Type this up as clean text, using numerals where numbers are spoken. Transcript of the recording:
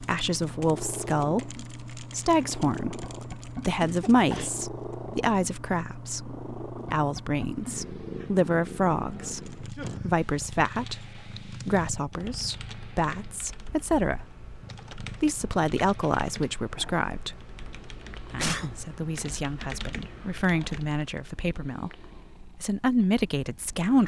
ashes of wolf's skull, stag's horn, the heads of mice, the eyes of crabs, owl's brains, liver of frogs, viper's fat, grasshoppers, bats, etc. These supplied the alkalis which were prescribed. Said Louise's young husband, referring to the manager of the paper mill, is an unmitigated scoundrel.